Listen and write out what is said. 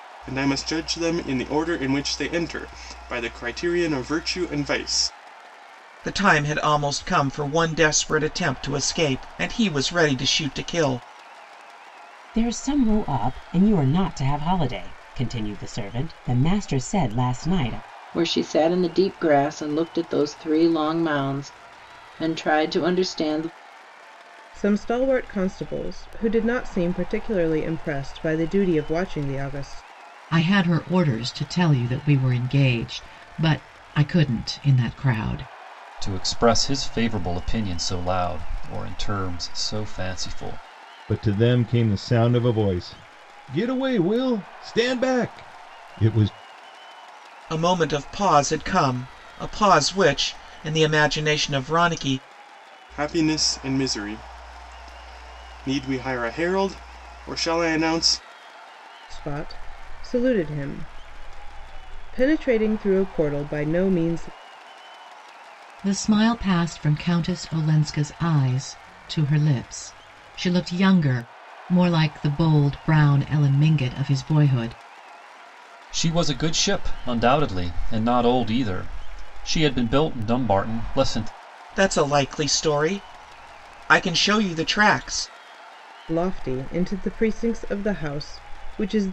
and I must judge them in the order in which they enter, by the criterion of virtue and vice." The time had almost come for one desperate attempt to escape, and he was ready to shoot to kill. "There's some row up, and you are not to have holiday," continued the servant. "The master said last night—" Where she sat in the deep grass and looked at those 3 long mounds, and tried to understand. Some stalwart constables, who did not seem particularly impressed by the duty of watching the August. "I had her orders to tell you that we were engaged, but I couldn't in that crowd." To express his favorable opinion so loud, or in terms so fanciful. But to them came the sound of a voice. "Get away, Will! Stand back!" It was... A moment of pause had come, a pause which, in the imagination of Rönecke... Happiness and misery. Need we hire a herald, or shall I announce... Spot saluted him, penetrating through a portal by no means... The smile passed from Countess Olenska's eyes to her lips. She looked younger, more like the bold, brown Ellen Mingott of his boyhood. She was a good ship, undoubtedly, and not old either. She had been built in Dumbarton less than... That's a likely story. I can show you the tracks. Lofty entered the precincts of the house, which is